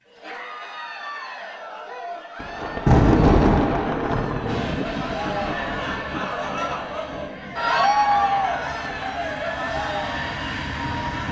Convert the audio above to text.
(no speech)